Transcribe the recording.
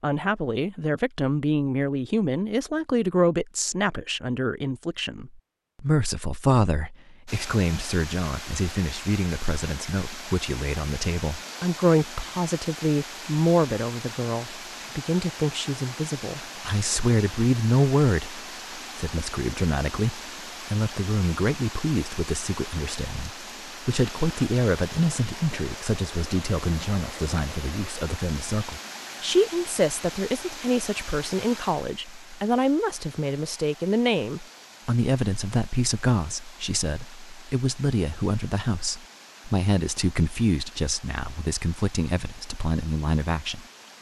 Unhappily, their victim, being merely human, is likely to grow a bit snappish under infliction. "Merciful Father," exclaimed Sir John as he finished reading the president's note, which he laid on the table. "I'm growing positively morbid over the girl. I begin to think she's invisible." "I swear to breathe no word," said Miss Greaves dramatically, and left the room greatly pleased with this secret understanding, which had quite the air of an innocent intrigue such as was detailed in journals designed for the use of the family circle. "She insists that there isn't any such person in college, and that I must have made a mistake in the name." "On the evidence of that piece of gauze," she said, "it was Lydia who entered the house. My head is too confused just now with this conflicting evidence to plan any line of action.